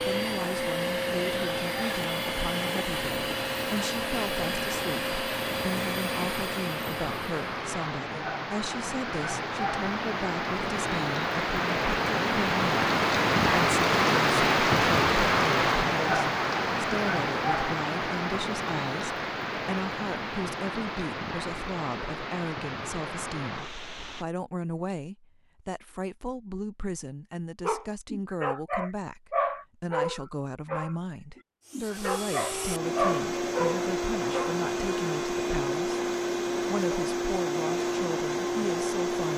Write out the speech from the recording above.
Then the wise woman laid her gently down upon the heavy bed, and she fell fast asleep, and had an awful dream about her somebody. As she said this, she turned her back with disdain upon the picture of her mother, and said to herself, stared at it with wide, ambitious eyes, and a heart whose every beat was a throb of arrogant self-esteem. If I don't run away, that frightful blue prison and the disgusting girl will come back, and I shall go out of my mind. Serve her right, tell the king, and have her punished for not taking me to the palace. One of his poor lost children, he is so fond